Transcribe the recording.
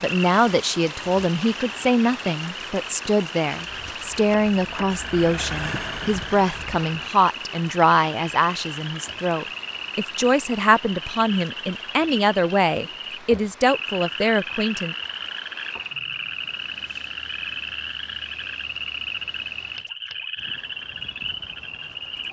But now that she had told him, he could say nothing, but stood there, staring across the ocean, his breath coming hot and dry as ashes in his throat. If Joyce had happened upon him in any other way, it is doubtful if their acquaintance